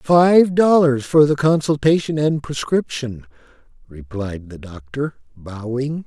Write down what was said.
$5 for the consultation and prescription," replied the doctor, bowing.